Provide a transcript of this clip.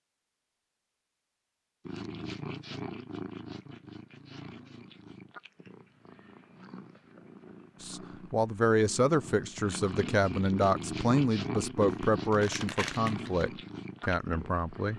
while the various other fixtures of the cabin and docks plainly bespoke preparation for conflict. Captain promptly.